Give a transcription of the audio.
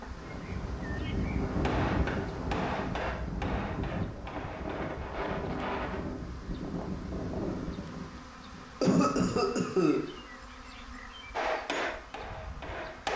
(no speech)